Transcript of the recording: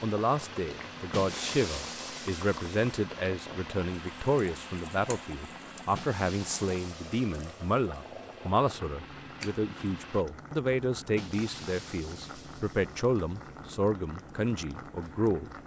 On the last day, the god Shiva is represented as returning victorious from the battlefield after having slain the demon Mallasura with a huge bow. The Vedas take these to their fields, prepare cholam, sorghum, kanji, or gruel,